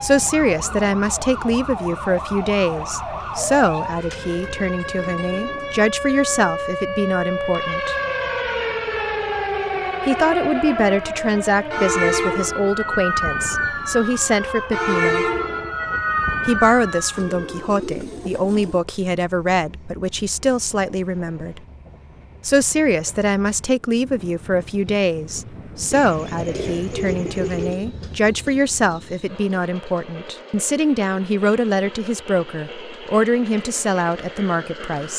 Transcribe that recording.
so serious that I must take leave of you for a few days. So, added he, turning to René, judge for yourself if it be not important. He thought it would be better to transact business with his old acquaintance, so he sent for Peppino. He borrowed this from Don Quixote, the only book he had ever read, but which he still slightly remembered. So serious that I must take leave of you for a few days. So, added he, turning to René, judge for yourself if it be not important. And sitting down, he wrote a letter to his broker, ordering him to sell out at the market price.